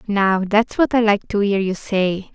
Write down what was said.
Now, that's what I like to hear you say.